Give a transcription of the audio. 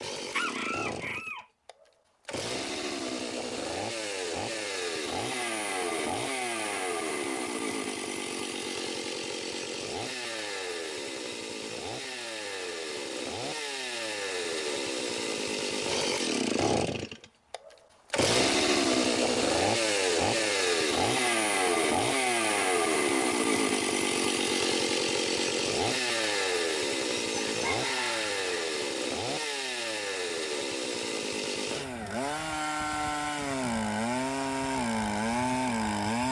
(no speech)